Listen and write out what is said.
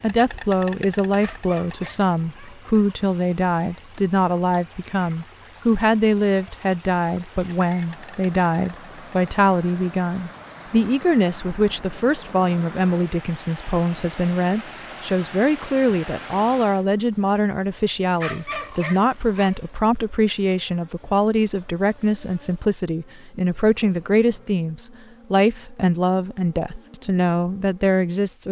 A death blow is a life blow to some, Who, till they died, did not alive become; Who, had they lived, had died but when They died, vitality begun. The eagerness with which the first volume of Emily Dickinson's poems has been read shows very clearly that all our alleged modern artificiality does not prevent a prompt appreciation of the qualities of directness and simplicity in approaching the greatest themes, life and love and death. To know that there exists